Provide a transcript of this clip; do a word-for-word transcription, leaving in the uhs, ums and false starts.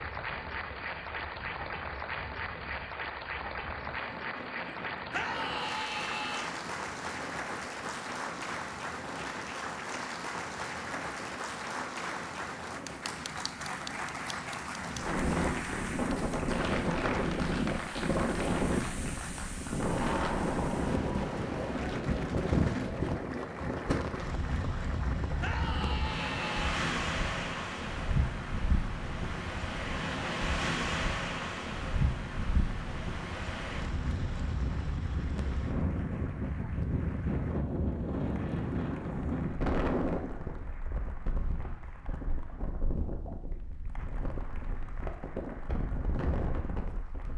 (no speech)